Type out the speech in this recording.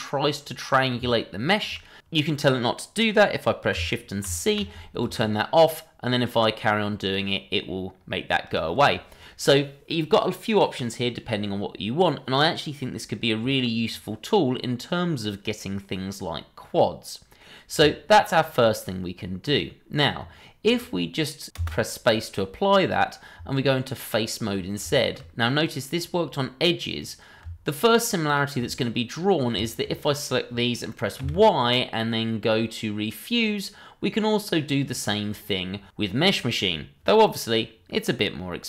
tries to triangulate the mesh. You can tell it not to do that. If I press Shift and C, it will turn that off, and then if I carry on doing it, it will make that go away. So you've got a few options here depending on what you want, and I actually think this could be a really useful tool in terms of getting things like quads. So that's our first thing we can do. Now, if we just press space to apply that, and we go into face mode instead. Now notice this worked on edges. The first similarity that's going to be drawn is that if I select these and press Y and then go to refuse, we can also do the same thing with Mesh Machine, though obviously it's a bit more expensive.